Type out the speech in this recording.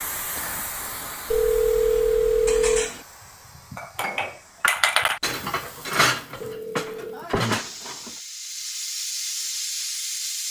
(no speech)